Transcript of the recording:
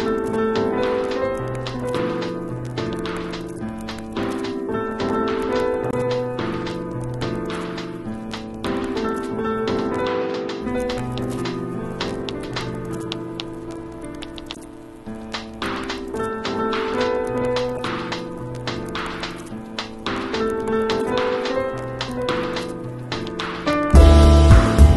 (no speech)